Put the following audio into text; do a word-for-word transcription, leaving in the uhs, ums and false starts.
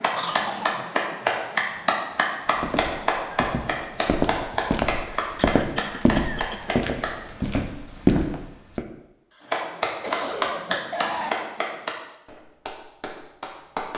(no speech)